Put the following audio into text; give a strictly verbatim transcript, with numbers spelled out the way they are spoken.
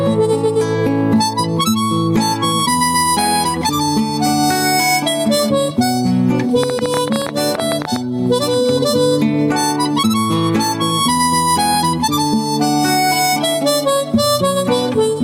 (no speech)